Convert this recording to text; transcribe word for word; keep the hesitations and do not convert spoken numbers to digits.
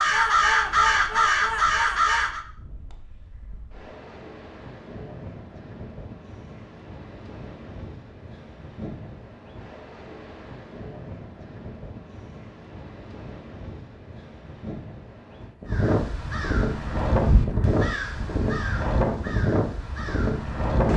(no speech)